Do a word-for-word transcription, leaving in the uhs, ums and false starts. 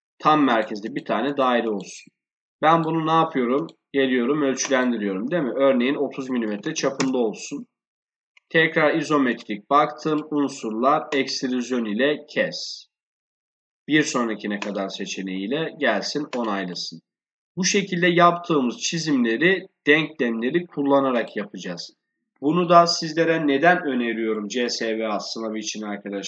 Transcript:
tam merkezli bir tane daire olsun. Ben bunu ne yapıyorum? Geliyorum ölçülendiriyorum değil mi? Örneğin otuz milimetre çapında olsun. Tekrar izometrik baktım. Unsurlar ekstrüzyon ile kes. Bir sonrakine kadar seçeneğiyle gelsin onaylasın. Bu şekilde yaptığımız çizimleri denklemleri kullanarak yapacağız. Bunu da sizlere neden öneriyorum C S V A sınavı için arkadaşlar?